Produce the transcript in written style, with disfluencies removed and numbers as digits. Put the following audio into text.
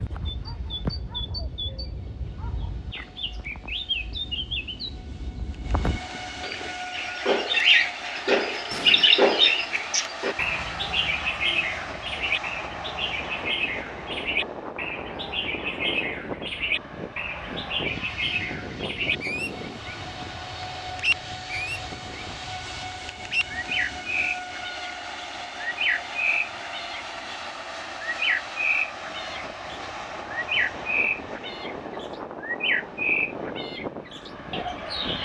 (no speech)